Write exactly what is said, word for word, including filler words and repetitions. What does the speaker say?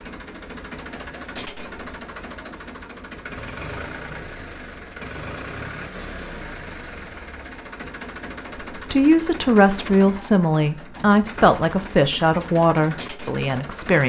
To use a terrestrial simile, I felt like a fish out of water, fully inexperienced.